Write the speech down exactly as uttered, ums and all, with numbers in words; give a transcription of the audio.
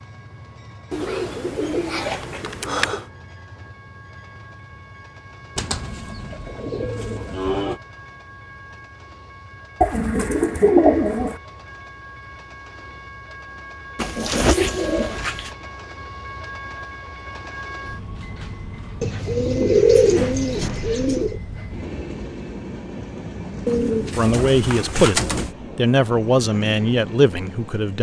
For in the way he has put it, there never was a man yet living who could have done